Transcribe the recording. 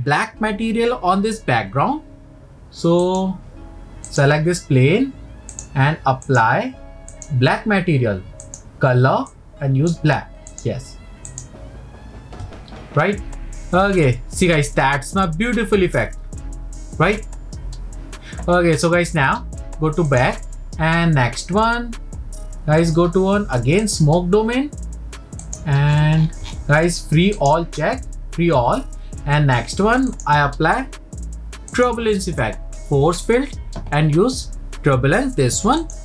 black material on this background. So select this plane and apply black material, color, and use black. Yes. Right. Okay. See guys, that's my beautiful effect. Right. Okay. So guys, now go to back, and next one, guys, go to on again smoke domain, and guys, free all, check free all, and next one I apply turbulence effect, force field, and use turbulence, this one,